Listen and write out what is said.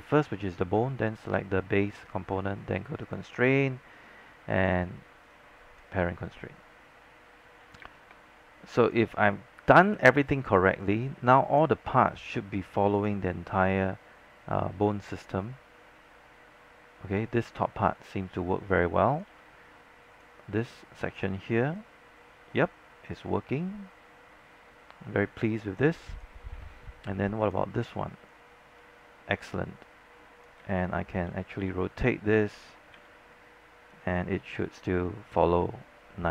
first, which is the bone, then select the base component, then go to constraint and parent constraint. So if I've done everything correctly, now all the parts should be following the entire bone system. Okay, this top part seems to work very well. This section here, yep, is working. I'm very pleased with this. And then what about this one? Excellent. And I can actually rotate this and it should still follow